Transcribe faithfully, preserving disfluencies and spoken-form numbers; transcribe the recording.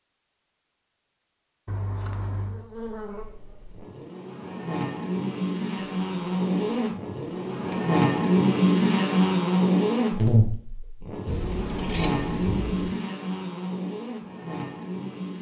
(no speech)